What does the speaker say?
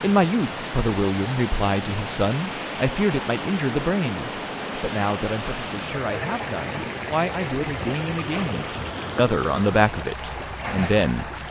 "In my youth, Brother William replied to his son, I feared it might injure the brain; but now that I'm perfectly sure I have none, why I do it again and again," another on the back of it, and then